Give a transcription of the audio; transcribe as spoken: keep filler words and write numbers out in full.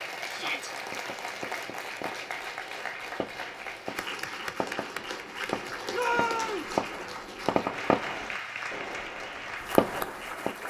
(no speech)